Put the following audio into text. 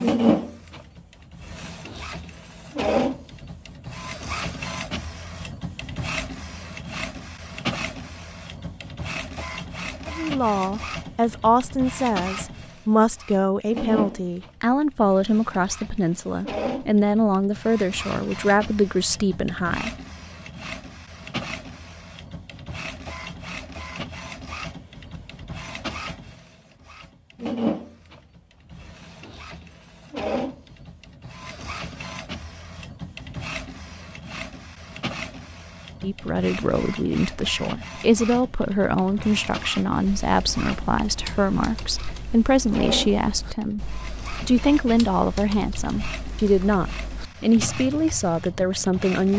Every law, as Austen says, must go a penalty. Alan followed him across the peninsula, and then along the further shore, which rapidly grew steep and high. Deep rutted road leading to the shore. Isabel put her own construction on his absent replies to her remarks, and presently she asked him, "Do you think Lynde Oliver handsome?" He did not, and he speedily saw that there was something unusual